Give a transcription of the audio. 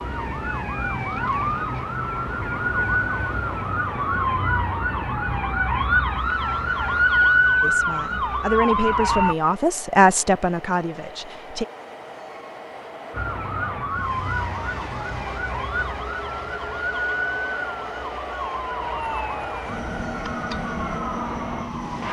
They smile. Are there any papers from the office? Asked Stepan Arkadyevich.